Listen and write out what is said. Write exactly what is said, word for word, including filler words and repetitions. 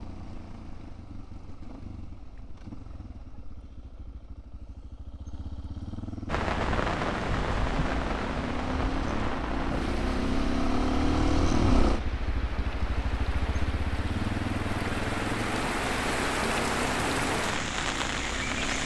(no speech)